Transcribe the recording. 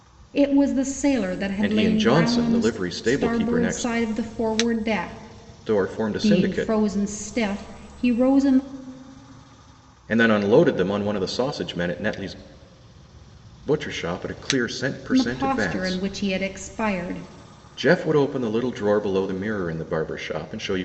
It was the sailor that had lain Johnson, the livery stable keeper next side of the forward deck. Door formed a syndicate. Being frozen stiff, he rose and then unloaded them on one of the sausage men at Netley's butcher shop at a clear percent advance. The posture in which he had expired. Jeff would open the little drawer below the mirror in the barber shop and show you